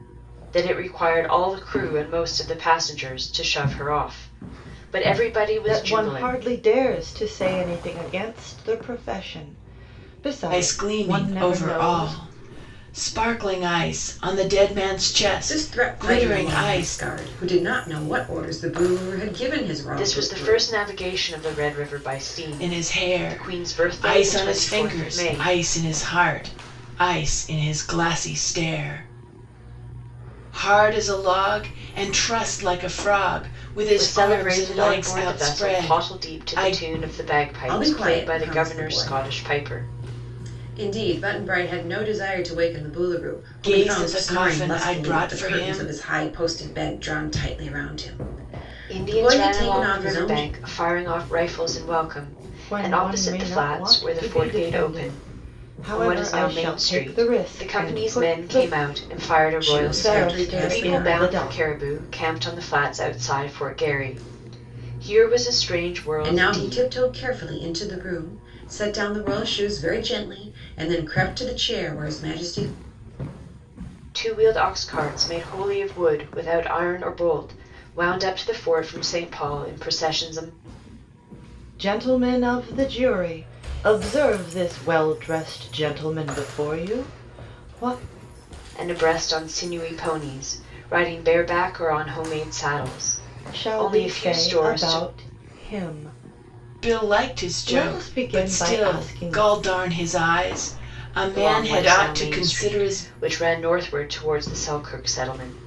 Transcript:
Then it required all the crew and most of the passengers to shove her off. But everybody was jubilant. One hardly dares to say anything against the profession. Besides, ice gleaming over all. Sparkling ice on the dead man's chest. This threat glittering ice guard, who did not know what orders the Blue River had given his wrong. This was the first navigation of the Red River by steam. In his hair, the Queen's birthday, ice on his fingers, ice in his heart, ice in his glassy stare. Hard as a log and trussed like a frog, with his arms and legs outspread, pottle deep to the tune of the bagpipes played by the governor's Scottish piper. Indeed, Button-Bright had no desire to waken the Boolooroo. Gaze at the coffin I'd brought for him, of his high-posted bed drawn tightly around him. Indians ran along the riverbank, firing off rifles in welcome, and opposite the flats where the fort gate opened, on what is now Main Street, the company's men came out and fired a royal salute. The people bound for Caribou camped on the flats outside Fort Garry. Here was a strange world. And now he tiptoed carefully into the room, set down the royal shoes very gently, and then crept to the chair where His Majesty... 2-wheeled ox carts made wholly of wood, without iron or bolt, wound up to the fort from St. Paul in processions. Gentlemen of the jury, observe this well-dressed gentleman before you. What? And abreast on sinewy ponies, riding bareback or on homemade saddles. Shall only a few stores about him? Bill liked his joke, but still, gall darn his eyes, a man had ought to consider his... which ran northward towards the Selkirk settlement.